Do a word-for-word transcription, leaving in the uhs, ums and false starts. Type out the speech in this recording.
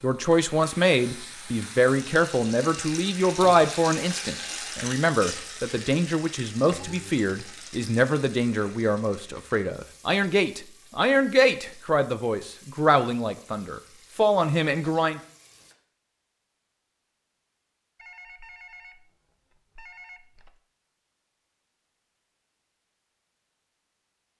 Your choice once made, be very careful never to leave your bride for an instant, and remember that the danger which is most to be feared is never the danger we are most afraid of. Iron Gate! Iron Gate! Cried the voice, growling like thunder. Fall on him and grind...